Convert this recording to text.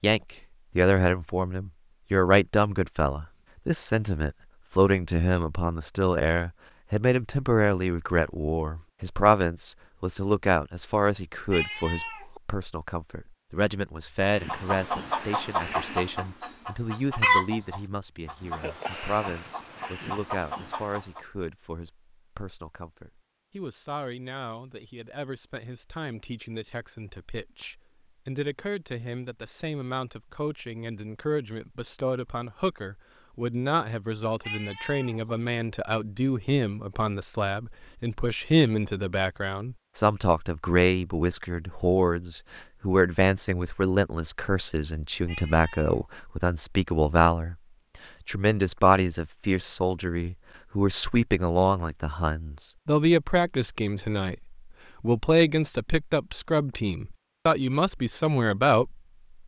Yank, the other had informed him. You're a right dumb good fella. This sentiment, floating to him upon the still air, had made him temporarily regret war. His province was to look out as far as he could for his personal comfort. The regiment was fed and caressed at station after station until the youth had believed that he must be a hero. His province was to look out as far as he could for his personal comfort. He was sorry now that he had ever spent his time teaching the Texan to pitch, and it occurred to him that the same amount of coaching and encouragement bestowed upon Hooker would not have resulted in the training of a man to outdo him upon the slab and push him into the background. Some talked of gray, bewhiskered hordes who were advancing with relentless curses and chewing tobacco with unspeakable valor. Tremendous bodies of fierce soldiery who were sweeping along like the Huns. There'll be a practice game tonight. We'll play against a picked-up scrub team. Thought you must be somewhere about.